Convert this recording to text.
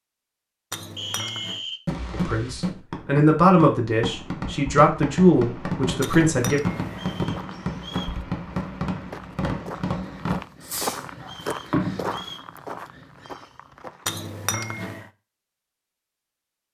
Prince, and in the bottom of the dish, she dropped the jewel which the prince had given.